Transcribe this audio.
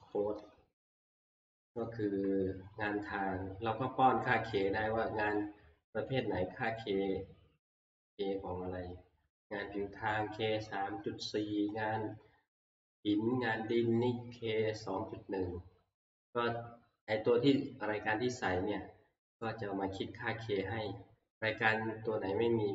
โค้ดก็คืองานทางเราก็ป้อนค่า K ได้ว่างานประเภทไหนค่า K ของอะไรงานผิวทาง K 3.4 งานหินงานดินนี่ K 2.1 ก็ไอตัวที่รายการที่ใส่เนี่ยก็จะมาคิดค่า K ให้รายการตัวไหนไม่มี